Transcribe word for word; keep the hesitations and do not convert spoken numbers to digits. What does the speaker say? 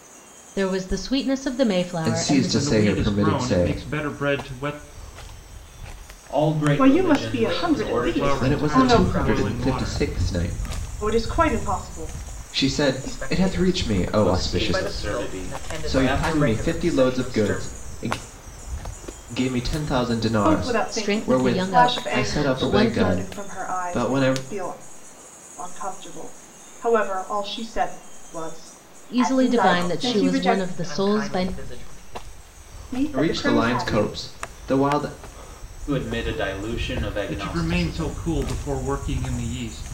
There was the sweetness of the Mayflower. It ceased to say or permitted say. It makes better bread to wet. All great. Well, you must be a hundred at least. Then it was the two hundred and fifty-sixth night. Oh, it is quite impossible. She said, "It hath reached me, O auspicious." So he packed me fifty loads of goods, and gave me ten thousand dinars, wherewith I set up a big gun. But when I feel uncomfortable. However, all she said was easily divine that she was one of the souls by. I reached the lion's copse. The wild. To admit a dilution of agnostic. It should remain so cool before working in the yeast.